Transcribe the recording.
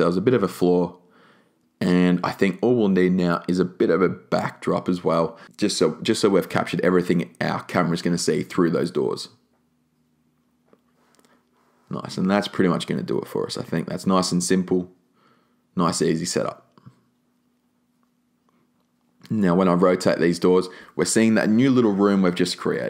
That was a bit of a flaw. And I think all we'll need now is a bit of a backdrop as well, just so we've captured everything our camera's going to see through those doors. Nice, and that's pretty much going to do it for us. I think that's nice and simple, nice easy setup. Now when I rotate these doors, we're seeing that new little room we've just created.